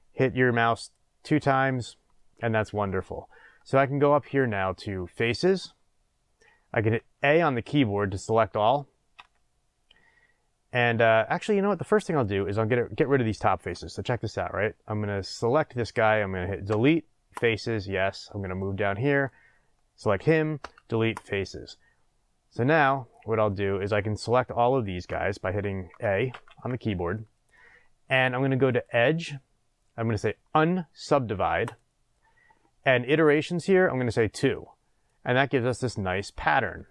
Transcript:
hit your mouse 2 times, and that's wonderful. So I can go up here now to Faces. I can hit A on the keyboard to select all. And actually, you know what? The first thing I'll do is I'll get rid of these top faces. So check this out, right? I'm going to select this guy. I'm going to hit Delete Faces. Yes. I'm going to move down here, select him, delete faces. So now what I'll do is I can select all of these guys by hitting A on the keyboard. And I'm going to go to Edge. I'm going to say Unsubdivide. And iterations here, I'm going to say 2. And that gives us this nice pattern.